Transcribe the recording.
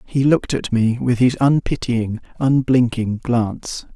He looked at me with his unpitying, unblinking glance.